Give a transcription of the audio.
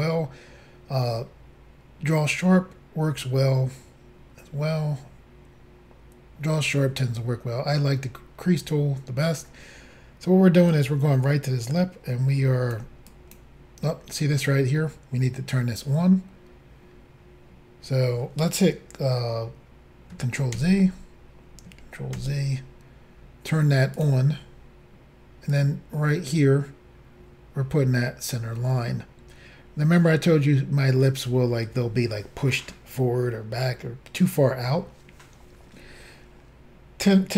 well. Draw sharp works well as well. Draw sharp tends to work well. I like the crease tool the best. So what we're doing is we're going right to this lip, and we are, see this right here? We need to turn this on. So let's hit Control Z, turn that on, and then right here we're putting that center line. Remember I told you my lips will they'll be pushed forward or back or too far out.